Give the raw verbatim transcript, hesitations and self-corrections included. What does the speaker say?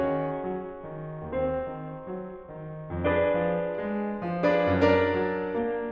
(no speech)